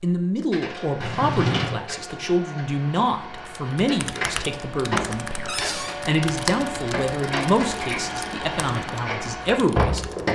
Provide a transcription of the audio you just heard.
In the middle or poverty classes, the children do not, for many years, take the burden from the parents, and it is doubtful whether in most cases the economic balance is ever raised